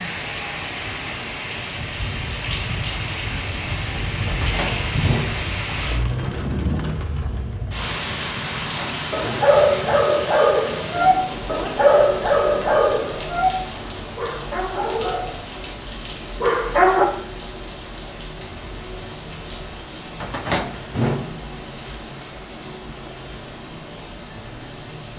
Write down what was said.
(no speech)